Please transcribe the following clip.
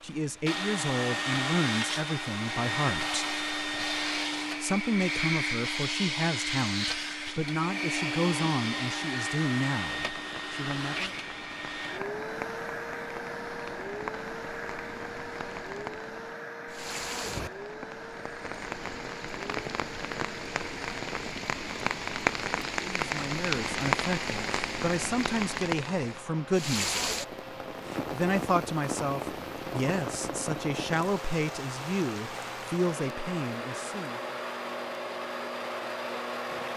She is 8 years old and learns everything by heart. Something may come of her, for she has talent, but not if she goes on as she is doing now. She will never... My nerves unaffected, but I sometimes get a headache from good music. Then I thought to myself, yes, such a shallow pate as you feels a pain as soon.